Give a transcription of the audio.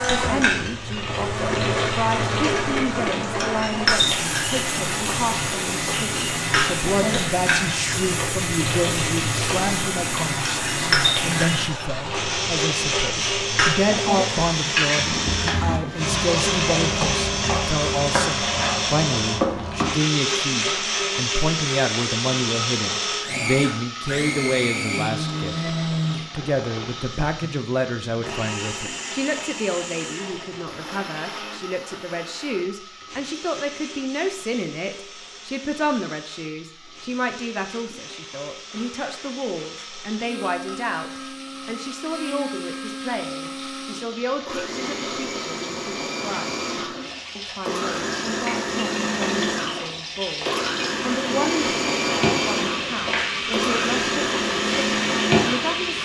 If any, Duke offered to provide 15 villains to lie in wait and take him and cast them into the city. The blood combatant shrieked from the adjoining room, slammed through my consciousness, and then she fell, as I supposed. The dead heart bonded blood, and I, in scarcely better pulse, fell also. Finally, she gave me a key, and pointing out where the money lay hidden, bade me carry it away as the last gift, together with the package of letters I would find with it. She looked at the old lady who could not recover, she looked at the red shoes, and she thought there could be no sin in it. She had put on the red shoes. She might do that also, she thought, and he touched the walls, and they widened out, and she saw the organ which was playing. She saw the old pictures of the preachers and the preacher's bride, all time low, and dark top and balls, and the one in the house, when she had lost her